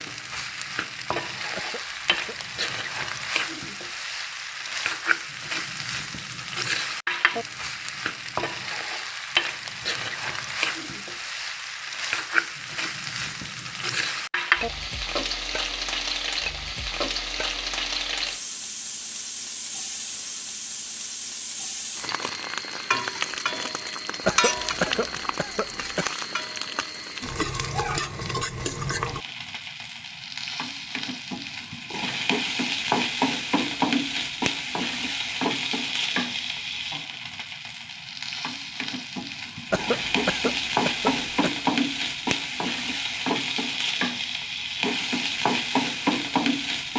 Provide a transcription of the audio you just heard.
(no speech)